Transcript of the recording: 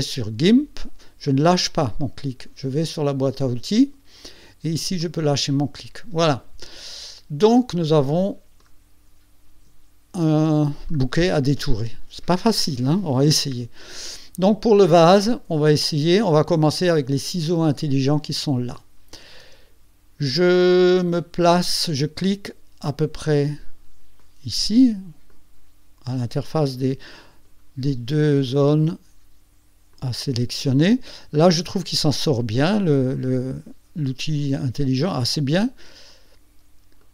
Sur GIMP, je ne lâche pas mon clic. Je vais sur la boîte à outils et ici je peux lâcher mon clic. Voilà. Donc nous avons un bouquet à détourer. C'est pas facile, hein? On va essayer. Donc pour le vase, on va commencer avec les ciseaux intelligents qui sont là. Je me place, je clique à peu près ici, à l'interface des deux zones à sélectionner. Là, je trouve qu'il s'en sort bien, l'outil intelligent, assez bien.